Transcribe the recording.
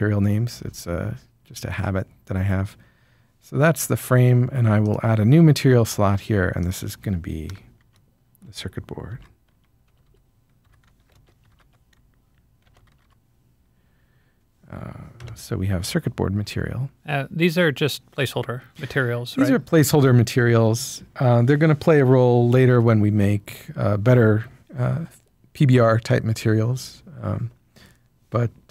imperial names. It's just a habit that I have. So that's the frame, and I will add a new material slot here, and this is going to be the circuit board. So we have circuit board material. These are just placeholder materials, right? These are placeholder materials. They're going to play a role later when we make better PBR type materials. But